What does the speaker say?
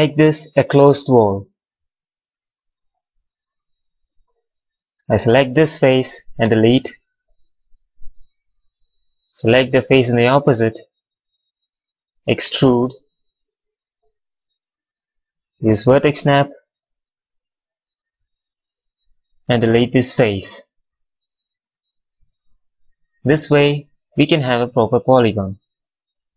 Make this a closed wall. I select this face and delete. Select the face in the opposite. Extrude. Use vertex snap and delete this face. This way we can have a proper polygon.